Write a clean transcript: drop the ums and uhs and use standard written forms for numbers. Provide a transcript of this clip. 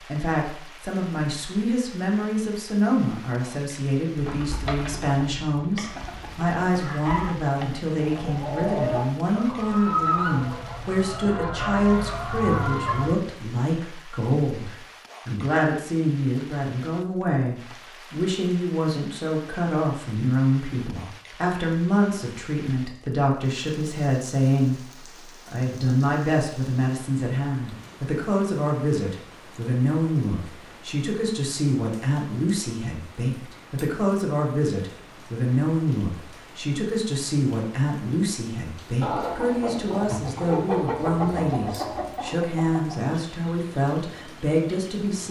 In fact, some of my sweetest memories of Sonoma are associated with these 3 Spanish homes. My eyes wandered about until they became riveted on one corner of the room where stood a child's crib which looked like gold. I'm glad at seeing you, glad I'm going away, wishing you wasn't so cut off from your own people. After months of treatment, the doctor shook his head, saying, I've done my best with the medicines at hand. At the close of our visit, with a knowing look, she took us to see what Aunt Lucy had baked. At the close of our visit, with a knowing look, she took us to see what Aunt Lucy had baked. Courteous to us as though we were grown ladies, shook hands, asked how we felt, begged us to be seated.